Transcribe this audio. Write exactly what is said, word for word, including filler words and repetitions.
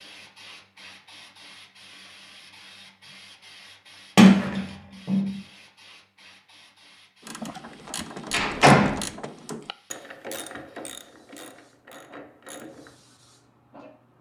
(no speech)